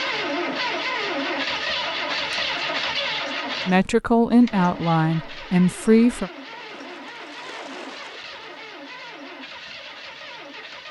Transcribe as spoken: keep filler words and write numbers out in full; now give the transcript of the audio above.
Metrical in outline and free from